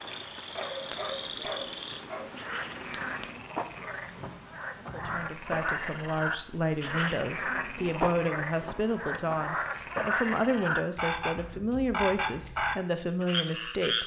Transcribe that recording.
Turned aside to some large lighted windows, the abode of a hospitable dawn, and from other windows there floated familiar voices and the familiar mistakes